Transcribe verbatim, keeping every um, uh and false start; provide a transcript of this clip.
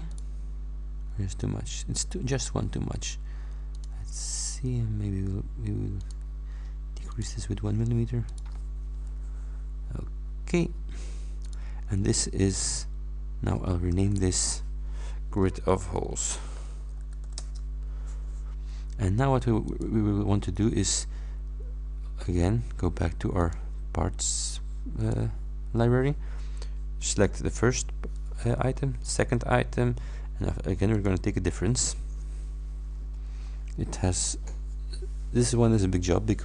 It's too much. It's too, just one too much. Let's see. Maybe we'll, we will decrease this with one millimeter. Okay. And this is, now I'll rename this grid of holes. And now what we, we will want to do is again go back to our parts uh, library, select the first uh, item, second item, and again we're going to take a difference. It has, this one is a big job because